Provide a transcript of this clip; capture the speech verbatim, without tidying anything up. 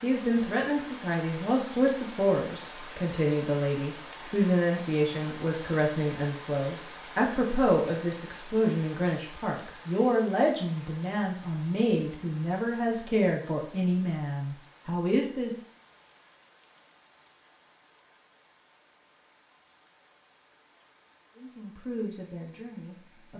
"He has been threatening society with all sorts of horrors," continued the lady, whose enunciation was caressing and slow, "apropos of this explosion in Greenwich Park." "Your legend demands a maid who never has cared for any man. How is this proves of their journey